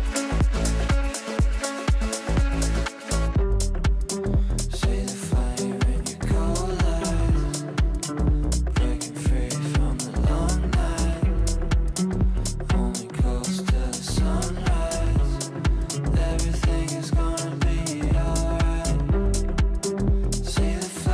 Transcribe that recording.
(no speech)